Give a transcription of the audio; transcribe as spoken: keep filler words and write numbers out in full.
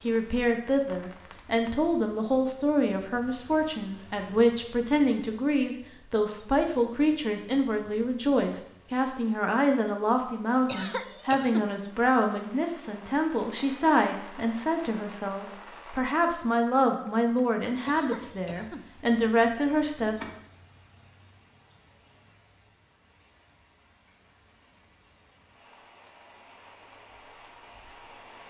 He repaired thither, and told them the whole story of her misfortunes, at which, pretending to grieve, those spiteful creatures inwardly rejoiced. Casting her eyes on a lofty mountain, having on its brow a magnificent temple, she sighed, and said to herself, "Perhaps my love, my lord, inhabits there," and directed her steps